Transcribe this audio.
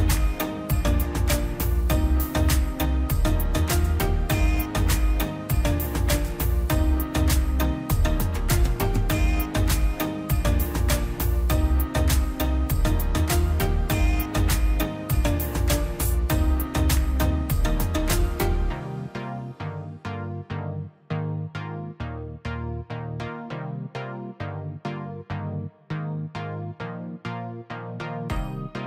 (no speech)